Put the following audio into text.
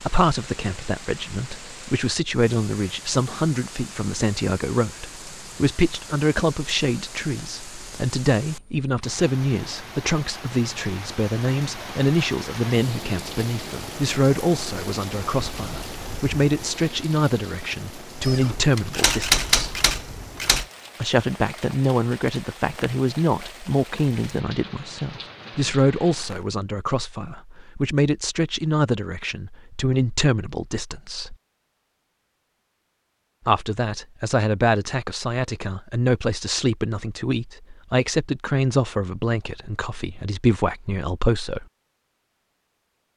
a part of the camp of that regiment, which was situated on the ridge some 100 feet from the Santiago road, was pitched under a clump of shade trees, and today, even after 7 years, the trunks of these trees bear the names and initials of the men who camped beneath them. This road also was under a crossfire, which made it stretch in either direction to an interminable distance. I shouted back that no one regretted the fact that he was not, more keenly than I did myself. This road also was under a crossfire, which made it stretch in either direction to an interminable distance. After that, as I had a bad attack of sciatica and no place to sleep and nothing to eat, I accepted Crane's offer of a blanket and coffee at his bivouac near El Poso.